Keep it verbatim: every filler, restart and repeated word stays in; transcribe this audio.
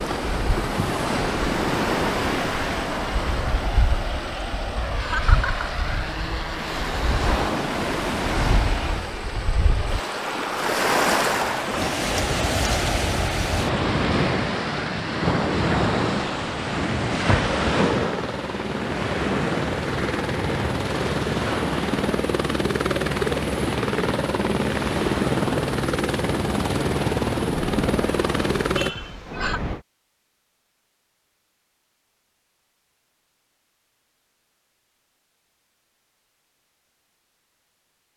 (no speech)